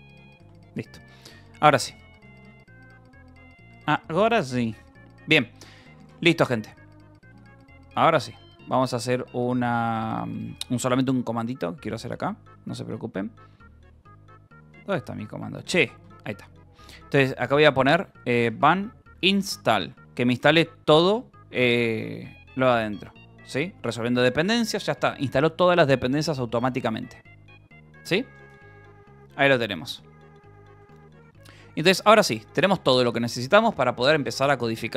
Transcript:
Listo. Ahora sí. Ahora sí. Bien. Listo, gente. Ahora sí. Vamos a hacer solamente un comandito que quiero hacer acá. No se preocupen. ¿Dónde está mi comando? Che. Ahí está. Entonces, acá voy a poner van install. Que me instale todo lo de adentro. ¿Sí? Resolviendo dependencias. Ya está. Instaló todas las dependencias automáticamente. ¿Sí? Ahí lo tenemos. Entonces, ahora sí. Tenemos todo lo que necesitamos para poder empezar a codificar